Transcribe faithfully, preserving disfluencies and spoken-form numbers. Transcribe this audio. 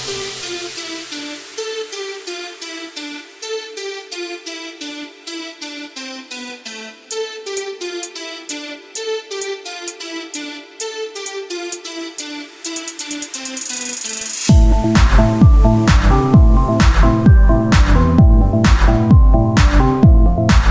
(no speech)